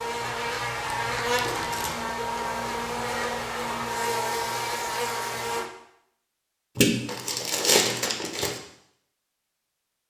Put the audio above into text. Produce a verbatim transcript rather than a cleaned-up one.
(no speech)